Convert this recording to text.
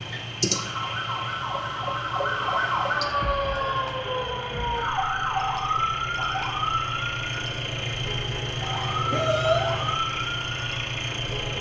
(no speech)